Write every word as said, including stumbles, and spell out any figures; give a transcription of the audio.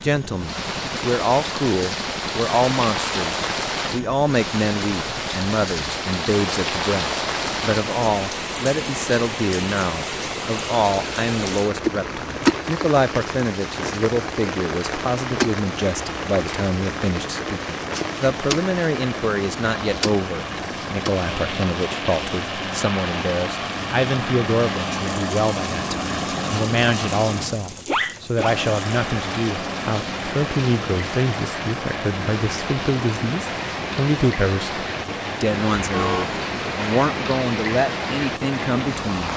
Gentlemen, we're all cruel, we're all monsters. We all make men weep, and mothers, and babes at the breast. But of all, let it be settled here now, of all I am the lowest reptile." Nikolai Parfenovitch's little figure was positively majestic by the time he had finished speaking. "The preliminary inquiry is not yet over," Nikolai Parfenovitch faltered, somewhat embarrassed. "Ivan Feodorovitch will be well by that time, and will manage it all himself, so that I shall have nothing to do with it." "How certainly dangerously affected by this fatal disease? Only two persons." "Dead ones and all. Weren't going to let anything come between.